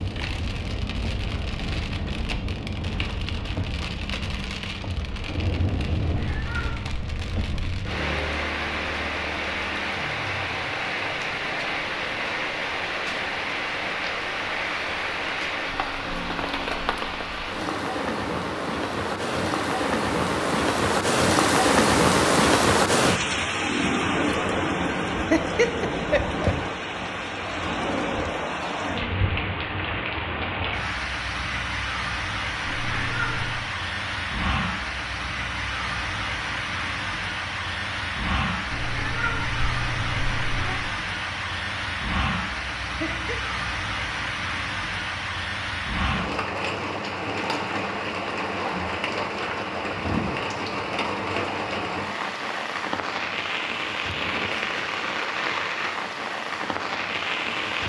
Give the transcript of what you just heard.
(no speech)